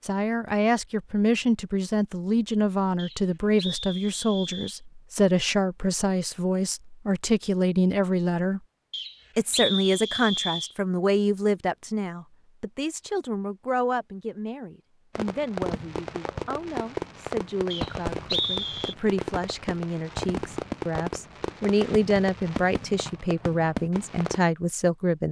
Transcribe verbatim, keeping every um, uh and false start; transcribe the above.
"Sire, I ask your permission to present the Legion of Honor to the bravest of your soldiers," said a sharp, precise voice, articulating every letter. "It certainly is a contrast from the way you've lived up to now. But these children will grow up and get married. And then where will you be?" "Oh, no," said Julia Cloud quickly, the pretty flush coming in her cheeks. Wraps were neatly done up in bright tissue paper wrappings and tied with silk ribbon.